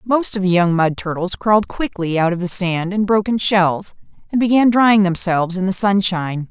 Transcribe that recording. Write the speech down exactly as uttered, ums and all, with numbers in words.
Most of the young mud turtles crawled quickly out of the sand and broken shells and began drying themselves in the sunshine.